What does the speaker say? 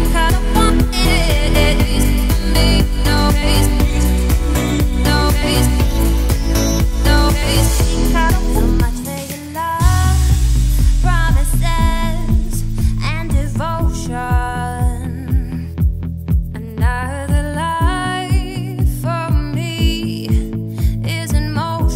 (no speech)